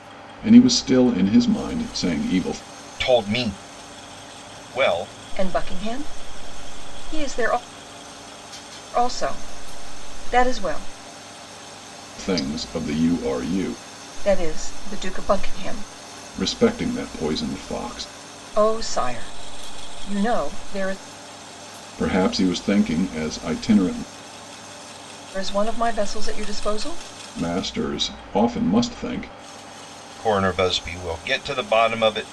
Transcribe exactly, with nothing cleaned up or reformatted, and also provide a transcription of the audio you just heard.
And he was still, in his mind, saying evil. Told me. Well. And Buckingham? He is there also. That is well. Things of the U R U. That is, the Duke of Buckingham. Respecting that poisoned fox. Oh, sire. You know, there is... Perhaps he was thinking as itinerant... There is one of my vessels at your disposal? Masters often must think. Coroner Busby will get to the bottom of it